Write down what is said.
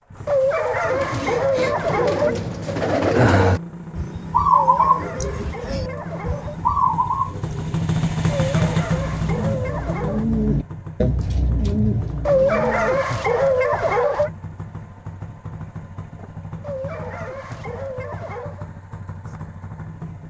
(no speech)